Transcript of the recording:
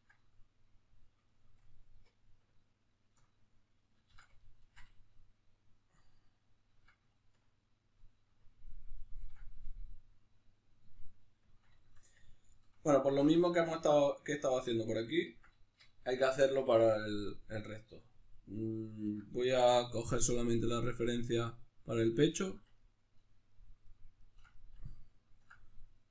Bueno, pues lo mismo que he estado haciendo por aquí, hay que hacerlo para el resto. Voy a coger solamente la referencia para el pecho.